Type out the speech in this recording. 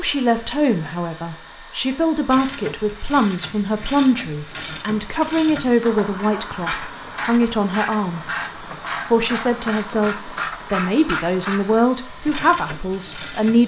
She left home, however, she filled a basket with plums from her plum tree and, covering it over with a white cloth, hung it on her arm. For she said to herself, "There may be those in the world who have apples and need